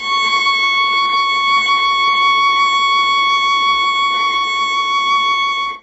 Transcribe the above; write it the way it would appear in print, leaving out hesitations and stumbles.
(no speech)